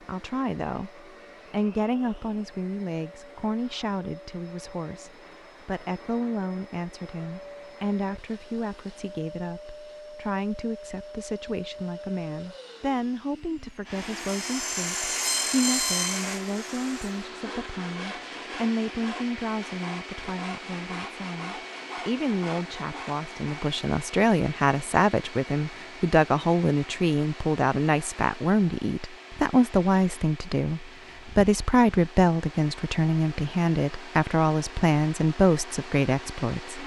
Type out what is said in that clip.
I'll try, though." And getting up on his weary legs, Corny shouted till he was hoarse, but Echo alone answered him, and after a few efforts he gave it up, trying to accept the situation like a man. Then, hoping to forget his woes in sleep, he nestled in the low-growing branches of the pine, and lay blinking drowsily at the twilight world outside. Even the old chap lost in the bush in Australia had a savage with him who dug a hole in a tree and pulled out a nice fat worm to eat. That was the wise thing to do, but his pride rebelled against returning empty-handed after all his plans and boasts of great exploits.